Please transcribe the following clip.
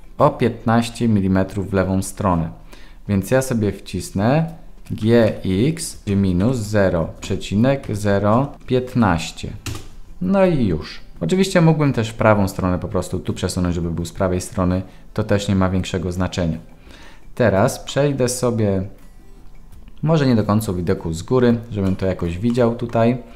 o 15 mm w lewą stronę. Więc ja sobie wcisnę GX minus 0,015. No i już. Oczywiście mógłbym też w prawą stronę po prostu tu przesunąć, żeby był z prawej strony. To też nie ma większego znaczenia. Teraz przejdę sobie, może nie do końca widoku z góry, żebym to jakoś widział tutaj.